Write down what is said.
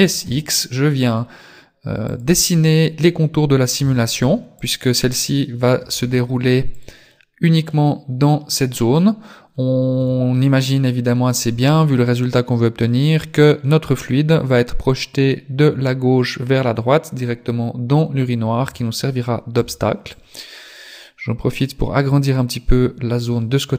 SX, je viens dessiner les contours de la simulation, puisque celle-ci va se dérouler uniquement dans cette zone. On imagine évidemment assez bien, vu le résultat qu'on veut obtenir, que notre fluide va être projeté de la gauche vers la droite, directement dans l'urinoir, qui nous servira d'obstacle. J'en profite pour agrandir un petit peu la zone de ce côté.